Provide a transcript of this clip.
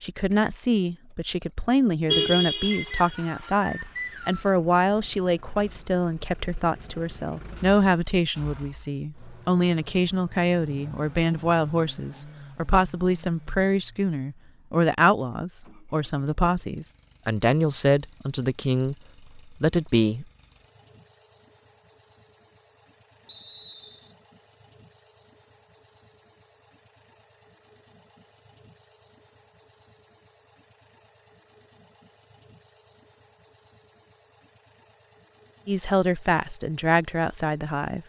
She could not see, but she could plainly hear the grown-up bees talking outside, and for a while she lay quite still and kept her thoughts to herself. No habitation would we see, only an occasional coyote, or a band of wild horses, or possibly some prairie schooner, or the outlaws, or some of the posses. And Daniel said unto the king, Let it be. Bees held her fast and dragged her outside the hive.